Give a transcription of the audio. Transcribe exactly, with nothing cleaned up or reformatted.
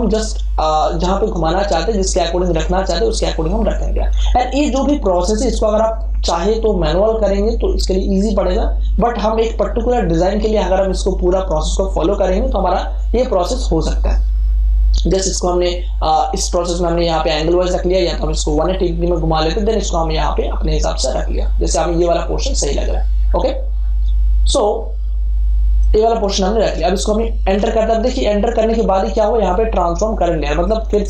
Just जहां पे घुमाना चाहते हैं, जिसके अकॉर्डिंग रखना चाहते हैं उसके अकॉर्डिंग हम रखेंगे। एंड ये जो भी प्रोसेस है इसको अगर आप चाहे तो मैनुअल करेंगे तो इसके लिए इजी पड़ेगा, बट हम एक पर्टिकुलर डिजाइन के लिए अगर हम इसको पूरा प्रोसेस को फॉलो करेंगे तो हमारा ये प्रोसेस हो सकता है। जैसे इसको हमने आ, इस प्रोसेस में हमने यहाँ पे एंगल वाइज रख लिया, या तो हम इसको एक सौ अस्सी डिग्री में घुमा लेते, देन इसको हम यहाँ पे अपने हिसाब से रख लिया, जैसे हमें ये वाला पोर्शन सही लग रहा है। ओके, सो ये वाला पोर्शन हमने रख लिया। अब इसको हम एंटर करते हैं। देखिए एंटर करने के बाद ही क्या हुआ, यहाँ पे ट्रांसफॉर्म करंट लेयर, मतलब फिर